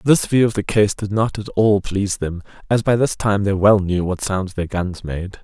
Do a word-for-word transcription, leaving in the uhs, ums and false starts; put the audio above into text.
This view of the case did not at all please them, as by this time they well knew what sounds their guns made.